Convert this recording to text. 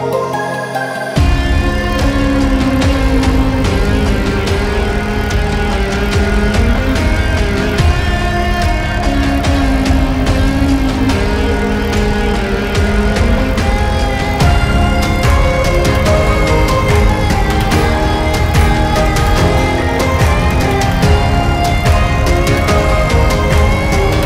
(no speech)